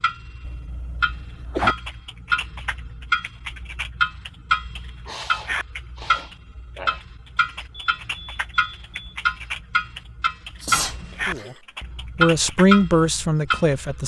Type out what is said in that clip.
Where a spring bursts from the cliff at the